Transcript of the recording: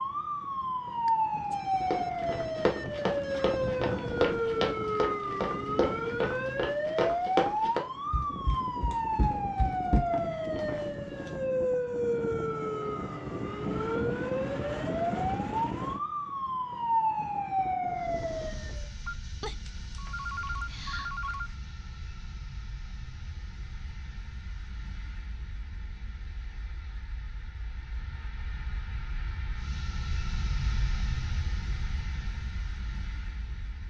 (no speech)